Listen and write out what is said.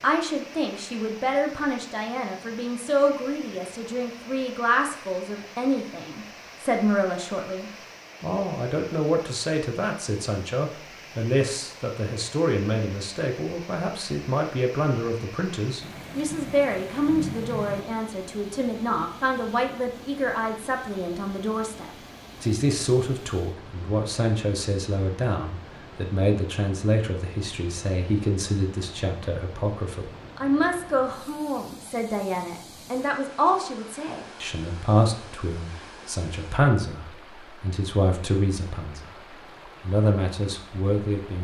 I should think she would better punish Diana for being so greedy as to drink 3 glassfuls of anything, said Marilla shortly. Oh, I don't know what to say to that, said Sancho, unless that the historian made a mistake, or perhaps it might be a blunder of the printers. Mrs. Barry, coming to the door in answer to a timid knock, found a white-lipped, eager-eyed suppliant on the doorstep. It is this sort of talk, and what Sancho says lower down, that made the translator of the history say he considered this chapter apocryphal. I must go home, said Diana, and that was all she would say. Had passed between Sancho Panza and his wife Teresa Panza, and other matters worthy of being